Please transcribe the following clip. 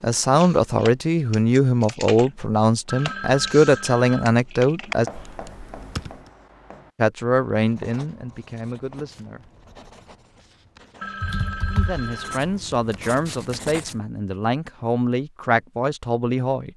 A sound authority who knew him of old pronounced him as good at telling an anecdote as Chatterer reined in and became a good listener. And then his friends saw the germs of the statesman in the lank, homely, crack-voiced Hobbly Hoy.